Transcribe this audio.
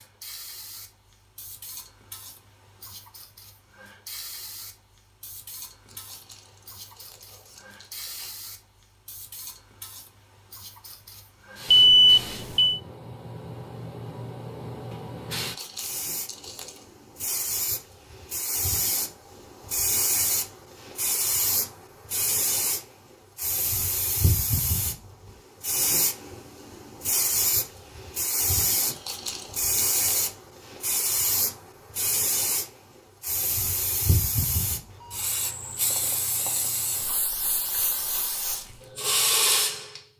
(no speech)